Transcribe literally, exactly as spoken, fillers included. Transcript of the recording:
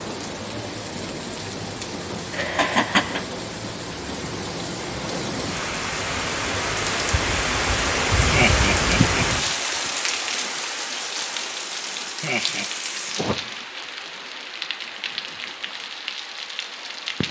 (no speech)